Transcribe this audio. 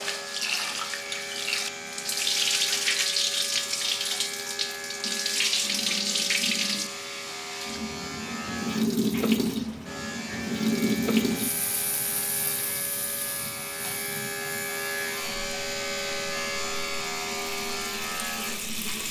(no speech)